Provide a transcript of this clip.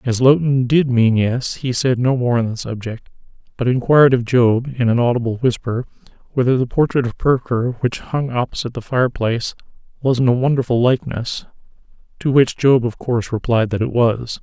As Lowton did mean yes, he said no more on the subject, but inquired of Job, in an audible whisper, whether the portrait of Perker, which hung opposite the fireplace, wasn't a wonderful likeness, to which Job of course replied that it was.